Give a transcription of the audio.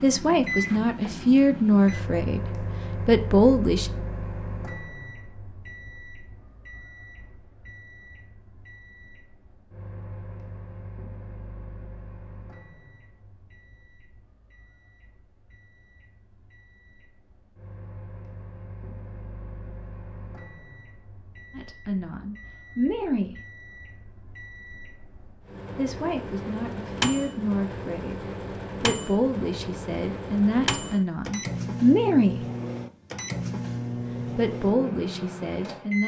His wife was not afeared nor afraid, but boldly anon, "Mary!" His wife was not afeared nor afraid, but boldly she said, and that anon, "Mary!" But boldly she said, and that